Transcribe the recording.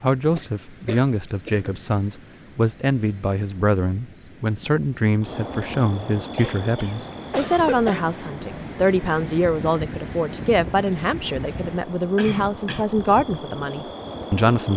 How Joseph, the youngest of Jacob's sons, was envied by his brethren, when certain dreams had foreshown his future happiness. They set out on their house hunting. 30 pounds a year was all they could afford to give, but in Hampshire they could have met with a roomy house and pleasant garden for the money. Jonathan